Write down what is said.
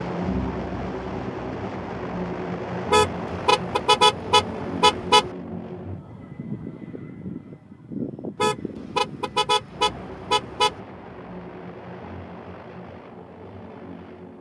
(no speech)